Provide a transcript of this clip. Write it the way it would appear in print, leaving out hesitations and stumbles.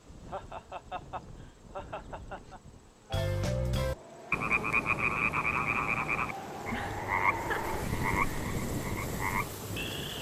(no speech)